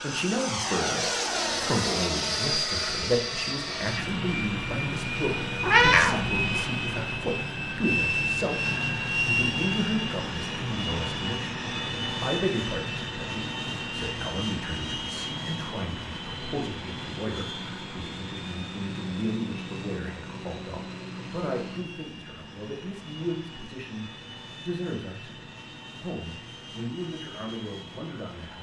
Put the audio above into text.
But she knows from the way that she was actually believed by Miss Brooke to see without foot, doing it herself, looking into her governess in no estimation. I beg your pardon, said Ellen, returning to the seat and trying to propose it to the lawyer, who really which the lawyer had called off. But I do think, Mr. Humphrey, that Miss Neal's position deserves our support. Home, when you and Mr. Armadale wondered on that,